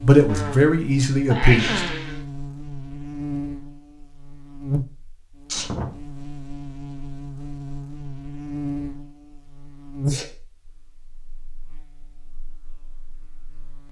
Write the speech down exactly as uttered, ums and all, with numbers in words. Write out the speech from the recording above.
but it was very easily appeased.